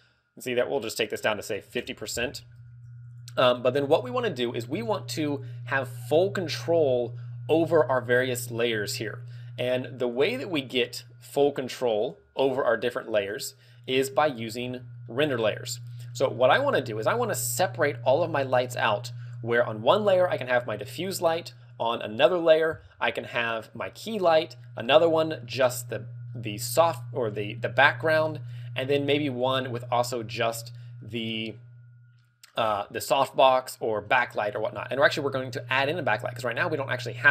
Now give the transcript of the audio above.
See that we'll just take this down to say 50%. But then what we want to do is we want to have full control over our various layers here. And the way that we get full control over our different layers is by using render layers. So what I want to do is I want to separate all of my lights out, where on one layer I can have my diffuse light, on another layer I can have my key light, another one just the soft or the background, and then maybe one with also just the softbox or backlight or whatnot. And we're going to add in a backlight because right now we don't actually have